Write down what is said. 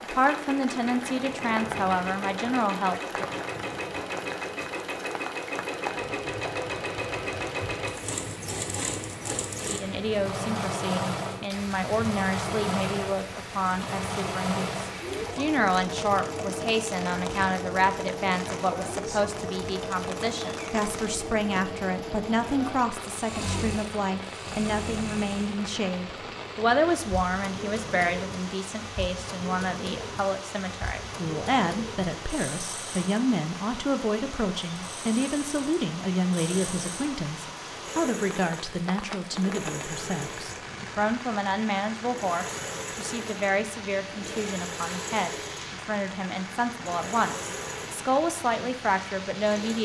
Apart from the tendency to trance, however, my general health and idiosyncrasy in my ordinary sleep may be looked upon as superinduced. The funeral, in short, was hastened on account of the rapid advance of what was supposed to be decomposition. Jasper sprang after it, but nothing crossed the second stream of light, and nothing remained in the shade. The weather was warm, and he was buried with indecent haste in one of the public cemeteries. We will add that at Paris, the young men ought to avoid approaching, and even saluting a young lady of his acquaintance, out of regard to the natural timidity of her sex. Thrown from an unmanageable horse, received a very severe contusion upon the head, which rendered him insensible at once. The skull was slightly fractured, but no immediate